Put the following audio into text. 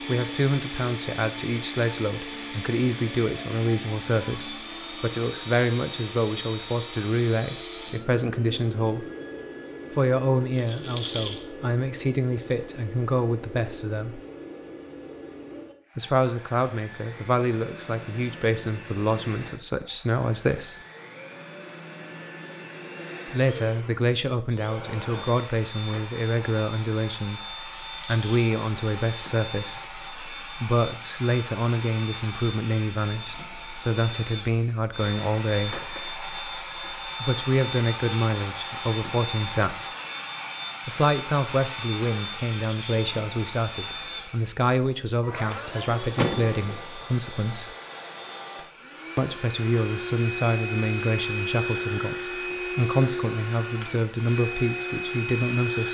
We have £200 to add to each sledge load and could easily do it on a reasonable surface, but it looks very much as though we shall be forced to relay if present conditions hold. For your own ear also, I am exceedingly fit and can go with the best of them. As far as the Cloudmaker, the valley looks like a huge basin for the lodgement of such snow as this. Later, the glacier opened out into a broad basin with irregular undulations, and we onto a better surface. But later on again this improvement nearly vanished, so that it had been hard going all day. But we have done a good mileage, over 14 sat. A slight southwesterly wind came down the glacier as we started, and the sky, which was overcast, has rapidly cleared in consequence. Much better view of the southern side of the main glacier than Shackleton got, and consequently have observed a number of peaks which he did not notice.